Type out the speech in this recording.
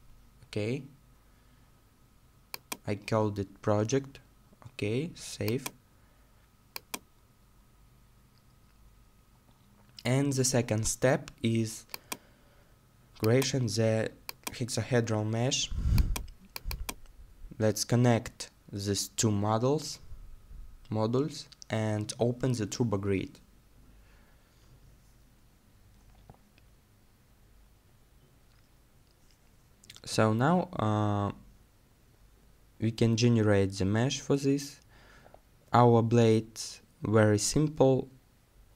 Okay, I called it project. Okay, save. And the second step is creation the hexahedral mesh. Let's connect these two modules and open the turbo grid. So now we can generate the mesh for this. Our blades, very simple.